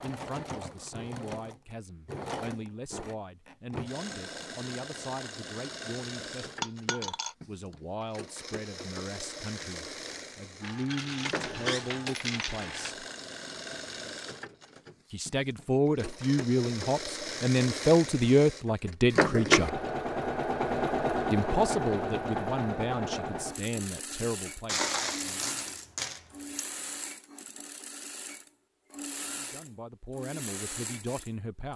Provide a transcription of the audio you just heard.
In front was the same wide chasm, only less wide, and beyond it, on the other side of the great yawning cleft in the earth, was a wild spread of morass country, a gloomy, terrible-looking place. He staggered forward a few reeling hops, and then fell to the earth like a dead creature. Impossible that with one bound she could stand that terrible place. Done by the poor animal with heavy Dot in her pouch.